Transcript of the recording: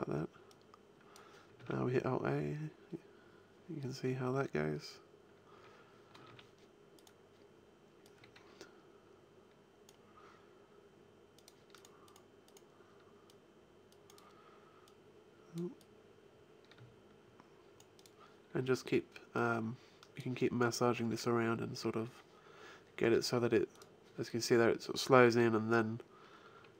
like that. Now we hit Alt A, you can see how that goes. And just keep, you can keep massaging this around and sort of get it so that it, as you can see there, it sort of slows in and then